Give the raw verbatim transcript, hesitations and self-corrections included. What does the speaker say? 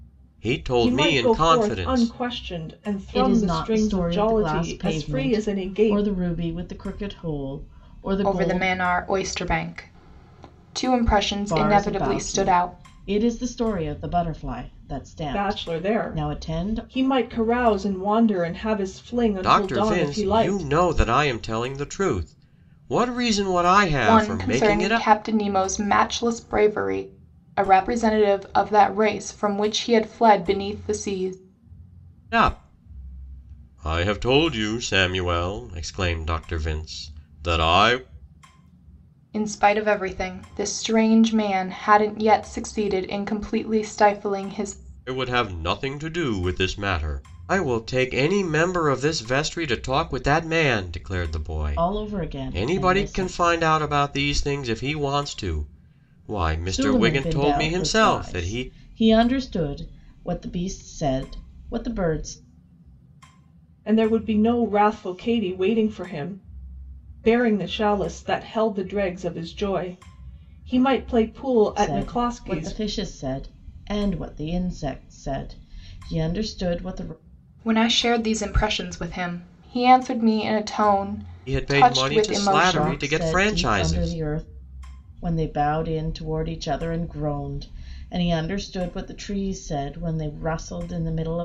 He told he me in confidence, unquestioned, and thrum the strings of jollity as free as any gate, or the ruby with the crooked hole, or the over the Manar oyster bank. Two impressions inevitably stood out. It is the story of the butterfly that stamped. Bachelor there. Now attend. He might carouse and wander and have his fling until Doctor dawn Vince, if he liked. You know that I am telling the truth. What reason would I have One for making it up? Captain Nemo's matchless bravery, a representative of that race from which he had fled beneath the seas. Up. I have told you, Samuel, exclaimed Doctor Vince, that I... In spite of everything, this strange man hadn't yet succeeded in completely stifling his... It would have nothing to do with this matter. I will take any member of this vestry to talk with that man, declared the boy. All over again. Anybody can find out about these things if he wants to. Why, Mister Wiggin told me himself that he... He understood what the beasts said, what the birds... And there would be no wrathful Katy waiting for him, bearing the chalice that held the dregs of his joy. He might play pool at McCloskey's. What the fishes said, and what the insects said. He understood what the... When I shared these impressions with him, he answered me in a tone he had paid money to Slattery to get franchises. Under the earth, when they bowed in toward each other and groaned, and he understood what the trees said when they rustled in the middle of